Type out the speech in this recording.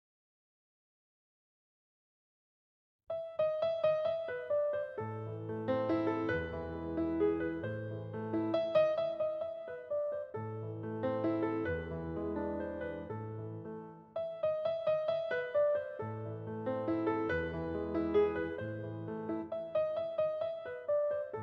(no speech)